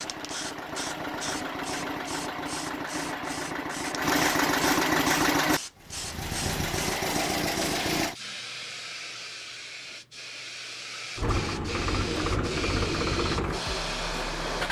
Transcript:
(no speech)